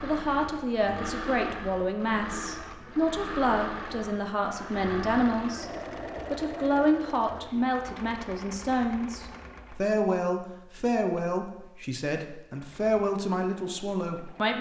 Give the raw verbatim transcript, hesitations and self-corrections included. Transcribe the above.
For the heart of the earth is a great wallowing mass, not of blood, as in the hearts of men and animals, but of glowing hot, melted metals and stones. Farewell, farewell, she said, and farewell to my little swallow. My